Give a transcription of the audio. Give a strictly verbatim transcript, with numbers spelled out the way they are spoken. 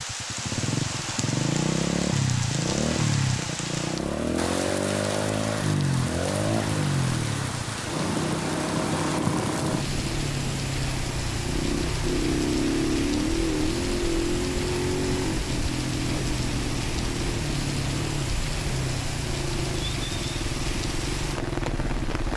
(no speech)